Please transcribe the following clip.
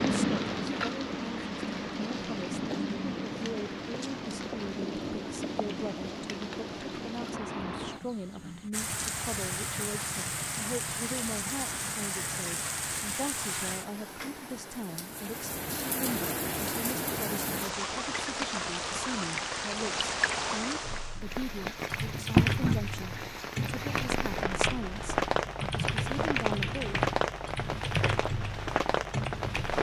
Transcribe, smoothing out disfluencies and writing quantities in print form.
Strong enough to meet the trouble which awaits him. I hope with all my heart to find it so, and that is why I have come to this town and expect to linger until Mr. Brotherson has recovered sufficiently to see me at looks, and, obedient to the sign of conjunction, took up his hat in silence, and was proceeding down the hall.